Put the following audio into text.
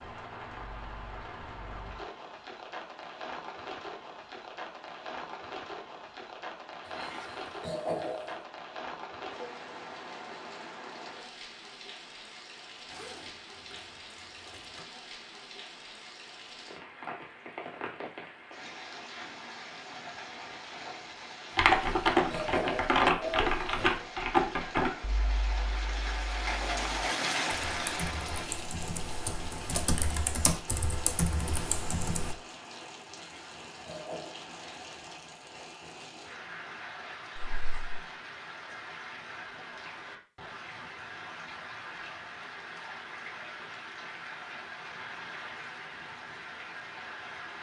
(no speech)